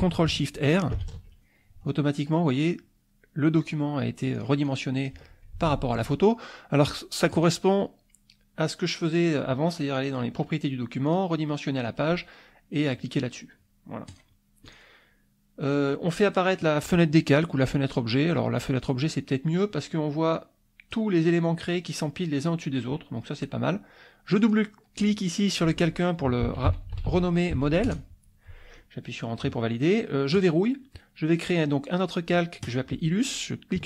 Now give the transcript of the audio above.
CTRL-SHIFT-R, automatiquement, vous voyez, le document a été redimensionné par rapport à la photo. Alors ça correspond à ce que je faisais avant, c'est-à-dire aller dans les propriétés du document, redimensionner à la page et à cliquer là-dessus. Voilà. On fait apparaître la fenêtre décalque ou la fenêtre objet. Alors la fenêtre objet c'est peut-être mieux parce qu'on voit tous les éléments créés qui s'empilent les uns au-dessus des autres, donc ça c'est pas mal. Je double-clique ici sur le calque 1 pour le renommer modèle. J'appuie sur Entrée pour valider. Je verrouille. Je vais créer donc un autre calque que je vais appeler Illus. Je clique